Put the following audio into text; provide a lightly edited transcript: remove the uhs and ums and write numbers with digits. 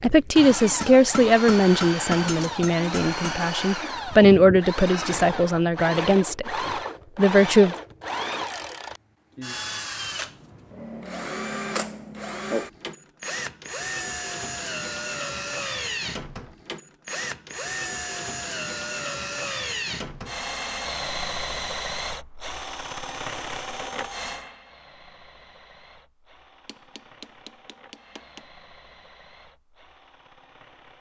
Epictetus has scarcely ever mentioned the sentiment of humanity and compassion, but in order to put his disciples on their guard against it. The virtue of...